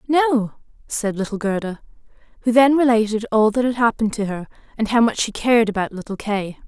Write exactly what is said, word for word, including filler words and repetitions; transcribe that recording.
"No," said little Gerda, who then related all that had happened to her and how much she cared about little Kay.